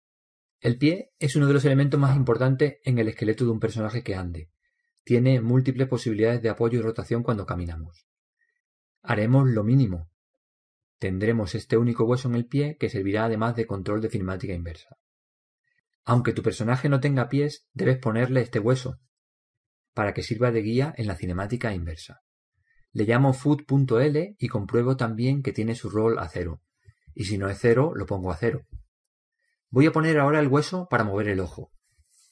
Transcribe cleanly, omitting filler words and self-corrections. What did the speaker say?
El pie es uno de los elementos más importantes en el esqueleto de un personaje que ande. Tiene múltiples posibilidades de apoyo y rotación cuando caminamos. Haremos lo mínimo. Tendremos este único hueso en el pie que servirá además de control de cinemática inversa. Aunque tu personaje no tenga pies, debes ponerle este hueso para que sirva de guía en la cinemática inversa. Le llamo foot.l y compruebo también que tiene su roll a 0. Y si no es 0, lo pongo a 0. Voy a poner ahora el hueso para mover el ojo.